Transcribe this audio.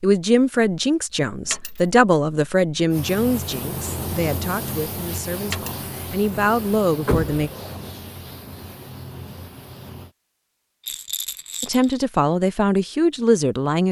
It was Jim Fred Jinx Jones, the double of the Fred Jim Jones Jinx they had talked with in the servants' hall, and he bowed low before the maid. Attempted to follow, they found a huge lizard lying